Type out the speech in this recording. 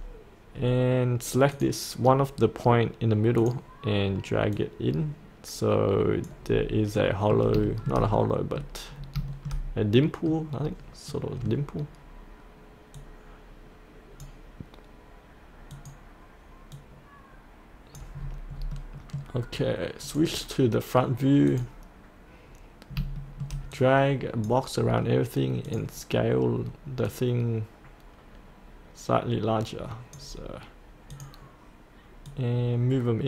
and select this one of the point in the middle and drag it in. So there is a hollow, not a hollow, but a dimple, I think, sort of dimple. Okay, switch to the front view, drag a box around everything and scale the thing slightly larger, so, and move them